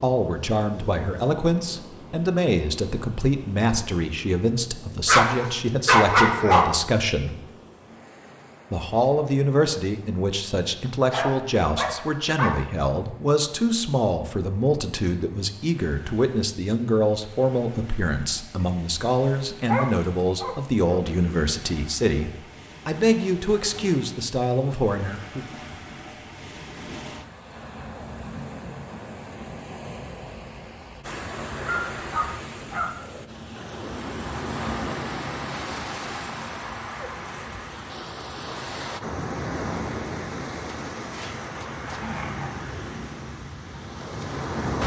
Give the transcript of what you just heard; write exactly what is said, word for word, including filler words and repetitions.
All were charmed by her eloquence and amazed at the complete mastery she evinced of the subject she had selected for discussion. The hall of the university in which such intellectual jousts were generally held was too small for the multitude that was eager to witness the young girl's formal appearance among the scholars and the notables of the old university city. I beg you to excuse the style of a foreigner who